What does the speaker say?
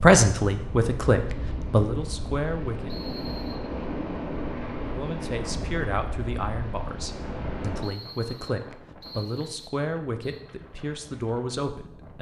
Presently, with a click, the little square wicket. The woman's face peered out through the iron bars. Presently, with a click, the little square wicket that pierced the door was opened.